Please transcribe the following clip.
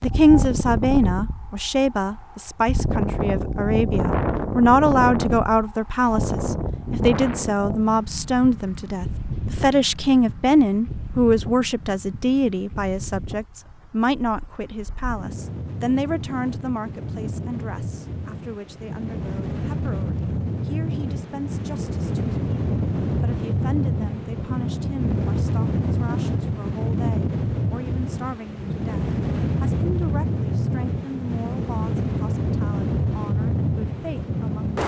The kings of Sabena, or Sheba, the spice country of Arabia, were not allowed to go out of their palaces. If they did so, the mob stoned them to death. The fetish king of Benin, who was worshipped as a deity by his subjects, might not quit his palace. Then they returned to the marketplace and dress, after which they undergo pepper ordeal. Here he dispensed justice to his people, but if he offended them, they punished him by stopping his rations for a whole day, or even starving him to death, has indirectly strengthened the moral bonds of hospitality, honor, and good faith among them.